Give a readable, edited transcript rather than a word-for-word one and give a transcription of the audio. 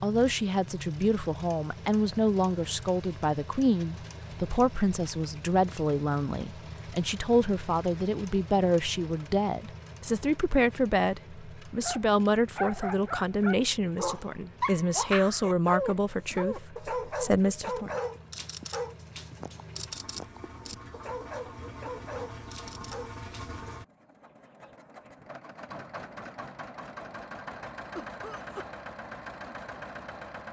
Although she had such a beautiful home, and was no longer scolded by the queen, the poor princess was dreadfully lonely, and she told her father that it would be better if she were dead. As the three prepared for bed, Mr. Bell muttered forth a little condemnation of Mr. Thornton. "Is Miss Hale so remarkable for truth?" said Mr. Thornton.